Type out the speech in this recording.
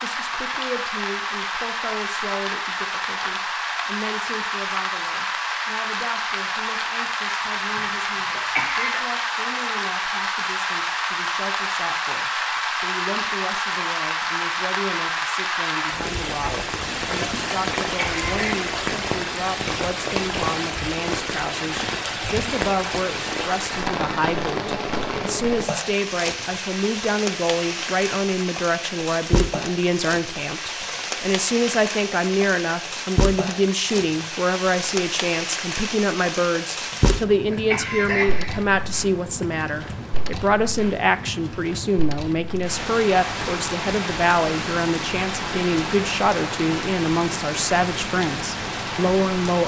This was quickly obtained, and the poor fellow swallowed it with difficulty, and then seemed to revive a little. Now the doctor, who looked anxious, held one of his hands. Big left firmly enough half the distance to be sharply shot for, but he limped the rest of the way, and was ready enough to sit down behind the rock, and let the doctor go on one knee to carefully drop the blood-stained bottom of the man's trousers just above where it was thrust into the high boot. As soon as it's daybreak, I shall move down the gully right on in the direction where I believe the Indians are encamped. And as soon as I think I'm near enough, I'm going to begin shooting wherever I see a chance and picking up my birds till the Indians hear me and come out to see what's the matter. It brought us into action pretty soon, though, making us hurry up towards the head of the valley here on the chance of getting a good shot or two in amongst our savage friends. Lower and lower